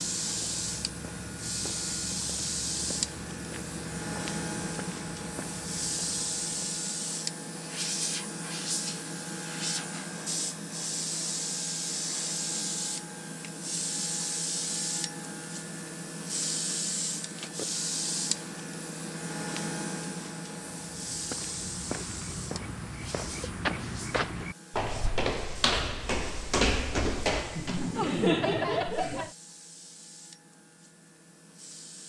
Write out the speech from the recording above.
(no speech)